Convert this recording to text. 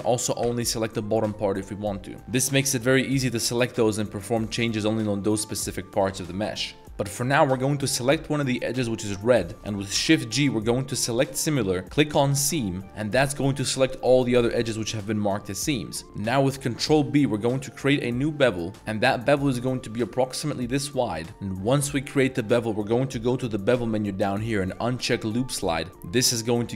also only select the bottom part if we want to. This makes it very easy to select those and perform changes only on those specific parts of the mesh. But for now, we're going to select one of the edges which is red, and with Shift G we're going to select similar, click on seam, and that's going to select all the other edges which have been marked as seams. Now with Control B we're going to create a new bevel, and that bevel is going to be approximately this wide. And once we create the bevel, we're going to go to the bevel menu down here and uncheck loop slide. This is going to